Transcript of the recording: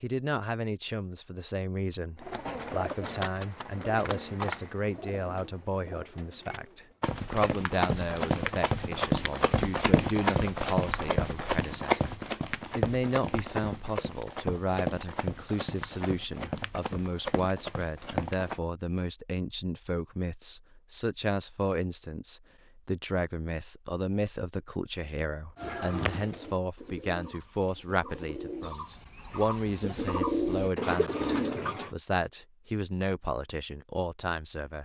He did not have any chums for the same reason, lack of time, and doubtless he missed a great deal out of boyhood from this fact. The problem down there was a vexatious one due to a do-nothing policy of a predecessor. It may not be found possible to arrive at a conclusive solution of the most widespread and therefore the most ancient folk myths, such as, for instance, the dragon myth or the myth of the culture hero, and henceforth began to force rapidly to front. One reason for his slow advancement was that he was no politician or time server.